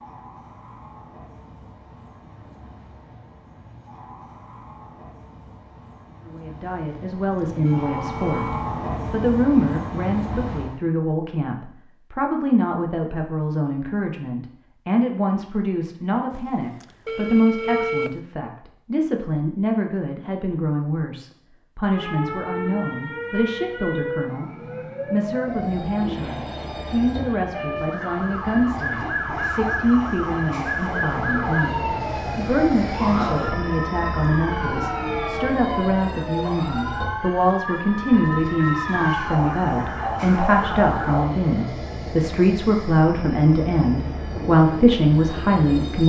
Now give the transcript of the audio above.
The way of diet as well as in the way of sport. But the rumor ran quickly through the whole camp, probably not without Pepperrell's own encouragement, and at once produced not a panic, but the most excellent effect. Discipline, never good, had been growing worse. Punishments were unknown, but a shipbuilder colonel, Meserve of New Hampshire, came to the rescue by designing a gun set 16 feet in length and 5 in height. The burning of Canso and the attack on the Memphis stirred up the wrath of New England. The walls were continually being smashed from without and patched up from within. The streets were plowed from end to end, while fishing was highly